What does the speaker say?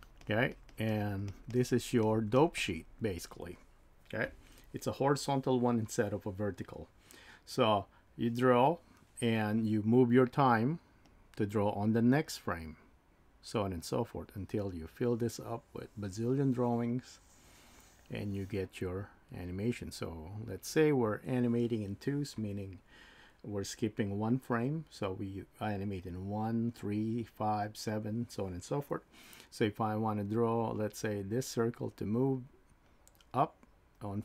Okay, and this is your dope sheet basically. Okay, it's a horizontal one instead of a vertical. So you draw and you move your time to draw on the next frame, so on and so forth, until you fill this up with bazillion drawings and you get your animation. So let's say we're animating in twos, meaning we're skipping one frame, so we animate in 1, 3, 5, 7, so on and so forth. So if I want to draw, let's say, this circle to move up on